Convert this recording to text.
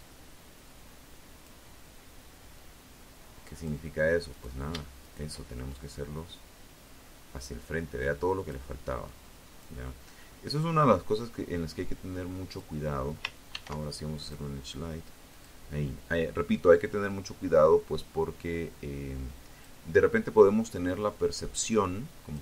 ¿Qué significa eso? Pues nada, eso tenemos que hacerlos hacia el frente. Vea todo lo que le faltaba, ¿ya? Eso es una de las cosas en las que hay que tener mucho cuidado. Ahora sí vamos a hacer un edge light. Ahí, repito, hay que tener mucho cuidado, pues porque de repente podemos tener la percepción, como